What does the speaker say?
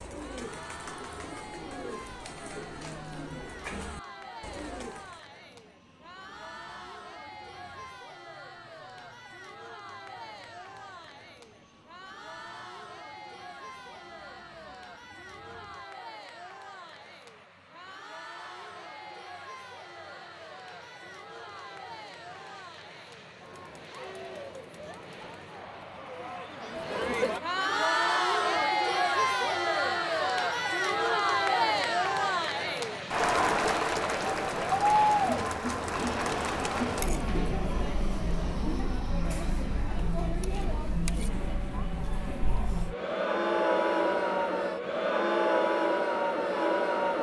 (no speech)